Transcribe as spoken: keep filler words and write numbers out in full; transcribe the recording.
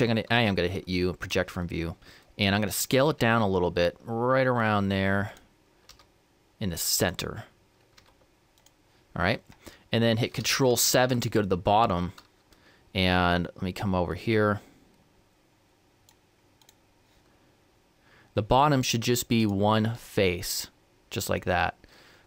I'm gonna, I am going to hit you, project from view. And I'm going to scale it down a little bit, right around there in the center. All right. And then hit control seven to go to the bottom. And let me come over here. The bottom should just be one face, just like that.